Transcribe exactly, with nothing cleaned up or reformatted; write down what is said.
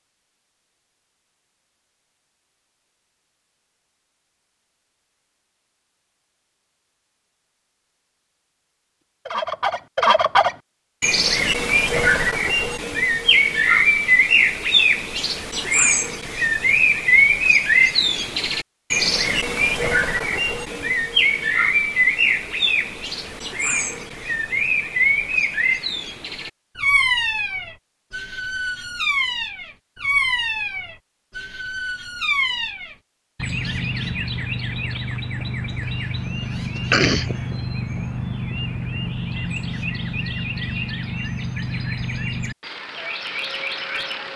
(no speech)